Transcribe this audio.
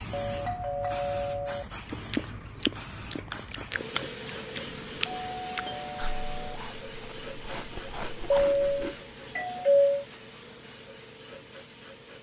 (no speech)